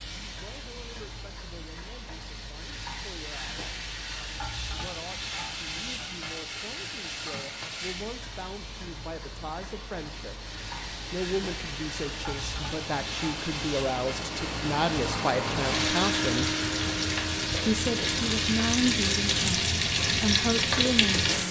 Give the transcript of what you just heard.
Well, doing a respectable win now, decent points for what ought to leave you more strongly still, were once bound to by the ties of friendship. No woman could be so chaste but that she could be aroused to madness by a chance passion. He said he was now indeed in earnest, and hoped to remain